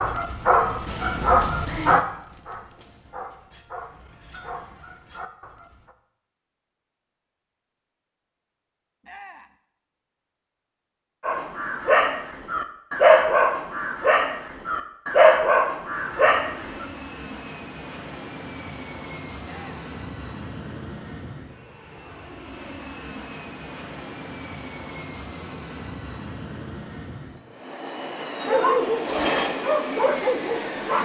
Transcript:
(no speech)